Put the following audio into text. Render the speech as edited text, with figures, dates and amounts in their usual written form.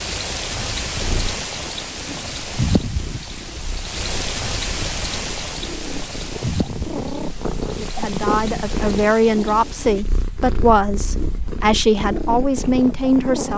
Had died of ovarian dropsy, but was, as she had always maintained herself,